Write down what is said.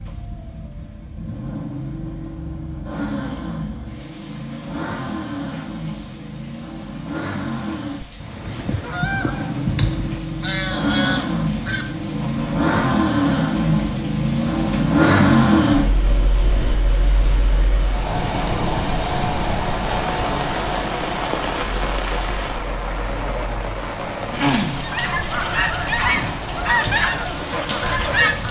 (no speech)